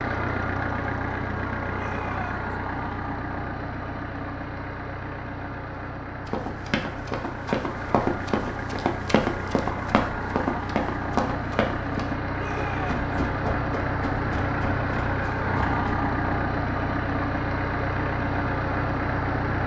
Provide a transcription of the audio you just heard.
(no speech)